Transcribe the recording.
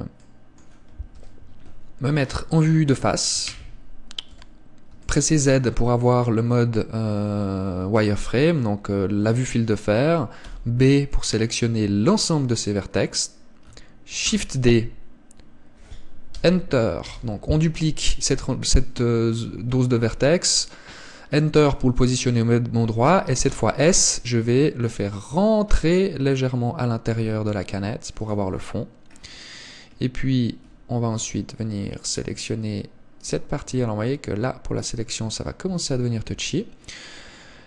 me mettre en vue de face, presser Z pour avoir le mode wireframe, donc la vue fil de fer, B pour sélectionner l'ensemble de ces vertex, Shift D, Enter, donc on duplique cette dose de vertex, Enter pour le positionner au même endroit, et cette fois S, je vais le faire rentrer légèrement à l'intérieur de la canette pour avoir le fond. Et puis on va ensuite venir sélectionner cette partie. Alors vous voyez que là, pour la sélection, ça va commencer à devenir touchy.